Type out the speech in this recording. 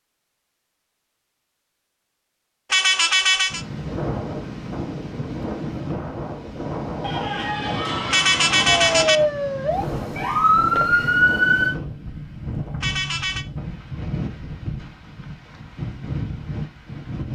(no speech)